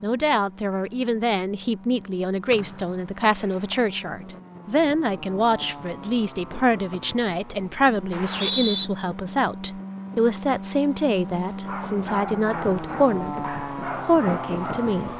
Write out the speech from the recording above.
No doubt they were even then heaped neatly on a gravestone in the Casanova churchyard. Then I can watch for at least a part of each night, and probably Mr. Innes will help us out. It was that same day that, since I did not go to Horner came to me.